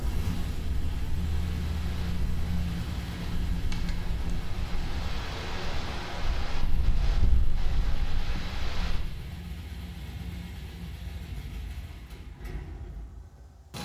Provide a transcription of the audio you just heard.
(no speech)